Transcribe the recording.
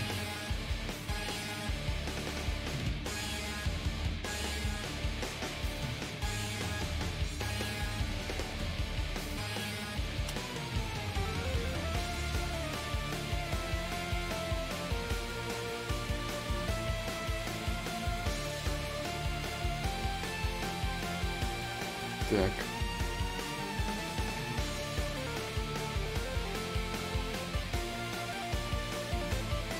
Так.